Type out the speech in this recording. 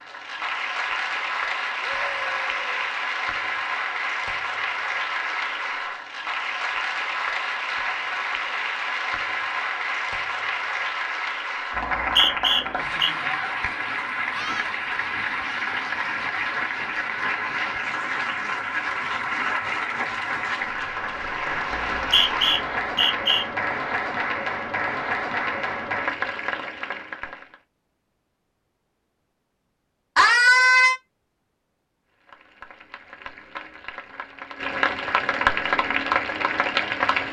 (no speech)